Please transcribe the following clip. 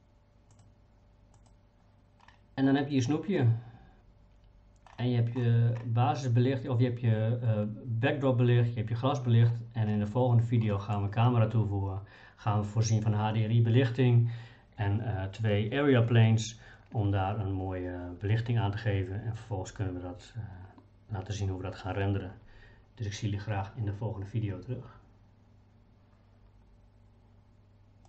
En dan heb je je snoepje. En je hebt je basisbelicht, of je hebt je backdrop belicht, je hebt je glas belicht. En in de volgende video gaan we een camera toevoegen. Gaan we voorzien van HDRI belichting en 2 area planes om daar een mooie belichting aan te geven. En vervolgens kunnen we dat laten zien hoe we dat gaan renderen. Dus ik zie jullie graag in de volgende video terug.